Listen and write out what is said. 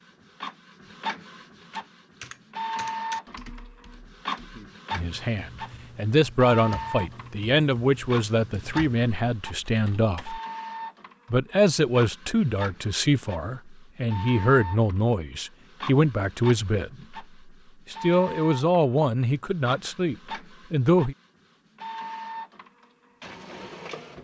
in his hand, and this brought on a fight, the end of which was that the three men had to stand off. But as it was too dark to see far, and he heard no noise, he went back to his bed. Still, it was all one, he could not sleep, and though